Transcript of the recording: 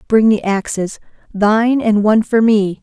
Bring the axes, thine and one for me.